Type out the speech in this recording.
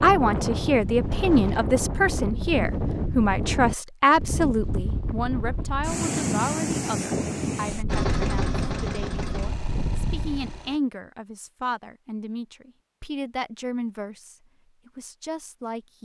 I want to hear the opinion of this person here, whom I trust absolutely. One reptile will devour the other, Ivan had pronounced the day before, speaking in anger of his father and Dmitri. Repeated that German verse. It was just like